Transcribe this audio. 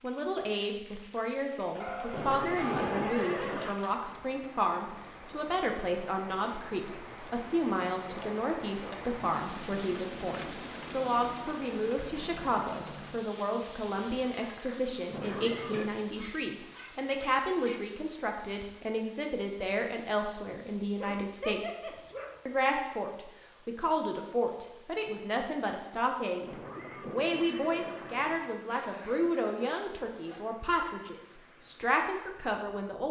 When little Abe was 4 years old, his father and mother moved from Rock Spring Farm to a better place on Knob Creek, a few miles to the northeast of the farm where he was born. The logs were removed to Chicago for the World's Columbian Exposition in 1893, and the cabin was reconstructed and exhibited there and elsewhere in the United States. The grass fort. We called it a fort, but it was nothing but a stockade. The way we boys scattered was like a brood o' young turkeys or pa'tridges striking for cover when the old